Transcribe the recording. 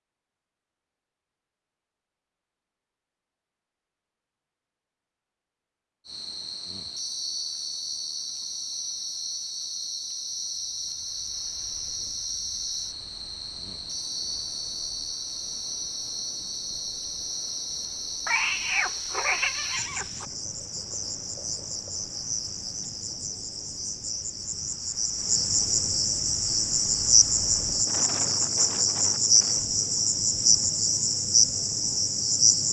(no speech)